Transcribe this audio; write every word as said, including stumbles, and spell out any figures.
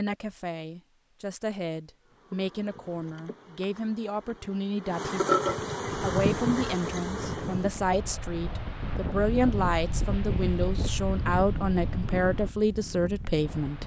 in a cafe just ahead, making a corner, gave him the opportunity that he sought. Away from the entrance, from the side street, the brilliant lights from the windows shone out on a comparatively deserted pavement.